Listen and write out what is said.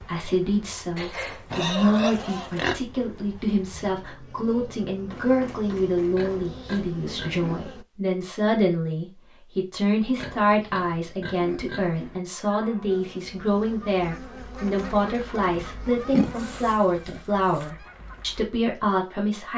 As he did so, the Lord inarticulately to himself, gloating and gurgling with a lowly, hideous joy. Then suddenly, he turned his tired eyes again to earth and saw the daisies growing there and the butterflies flitting from flower to flower, to peer out from his